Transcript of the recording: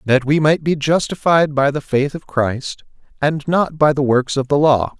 that we might be justified by the faith of Christ, and not by the works of the law.